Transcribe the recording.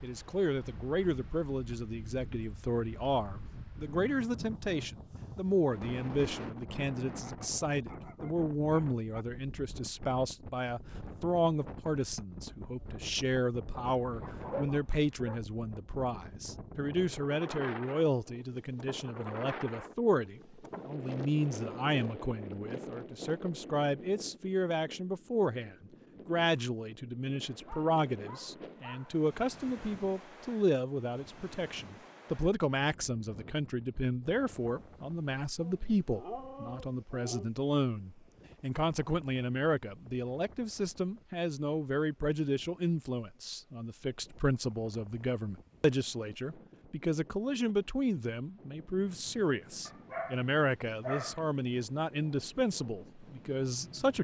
It is clear that the greater the privileges of the executive authority are, the greater is the temptation, the more the ambition of the candidates is excited, the more warmly are their interests espoused by a throng of partisans who hope to share the power when their patron has won the prize. To reduce hereditary royalty to the condition of an elective authority, the only means that I am acquainted with are to circumscribe its sphere of action beforehand, gradually to diminish its prerogatives, and to accustom the people to live without its protection. The political maxims of the country depend, therefore, on the mass of the people, not on the president alone. And consequently in America, the elective system has no very prejudicial influence on the fixed principles of the government legislature, because a collision between them may prove serious. In America, this harmony is not indispensable, because such a